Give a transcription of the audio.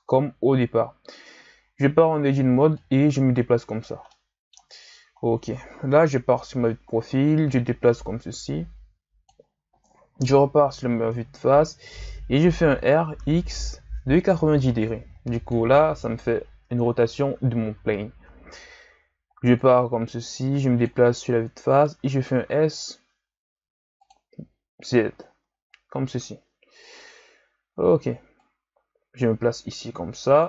comme au départ. Je pars en edit mode et je me déplace comme ça. Ok, là je pars sur ma vue de profil, je déplace comme ceci. Je repars sur ma vue de face et je fais un RX de 90 degrés. Du coup là ça me fait une rotation de mon plane. Je pars comme ceci, je me déplace sur la vue de face et je fais un SZ comme ceci. Ok, je me place ici comme ça.